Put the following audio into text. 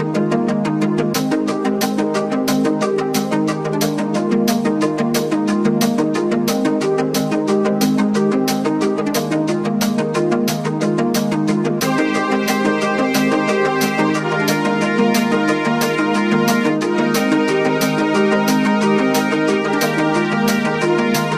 (no speech)